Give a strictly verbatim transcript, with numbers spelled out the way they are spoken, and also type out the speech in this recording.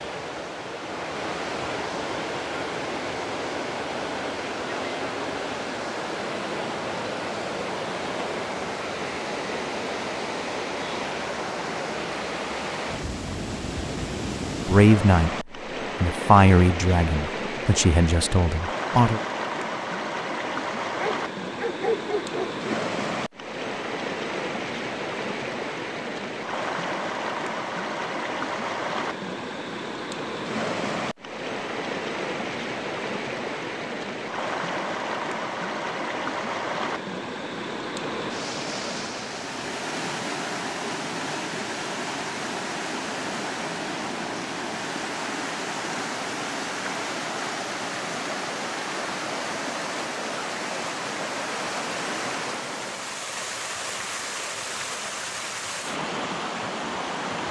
Brave knight and the fiery dragon that she had just told him. Otto.